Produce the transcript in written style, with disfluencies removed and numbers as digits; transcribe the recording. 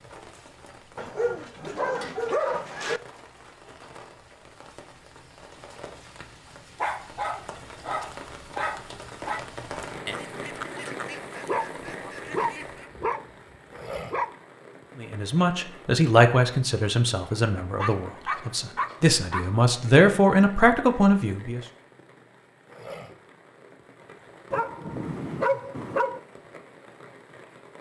Inasmuch as he likewise considers himself as a member of the world of sin. This idea must therefore, in a practical point of view, be a